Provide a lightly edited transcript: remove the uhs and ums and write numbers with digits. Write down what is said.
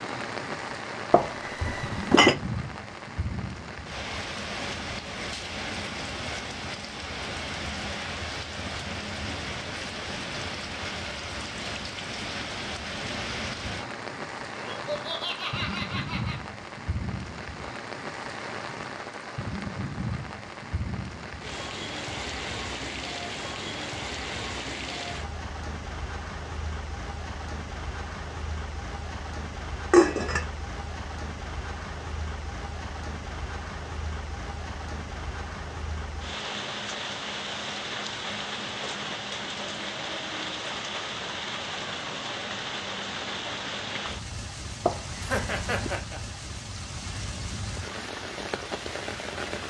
(no speech)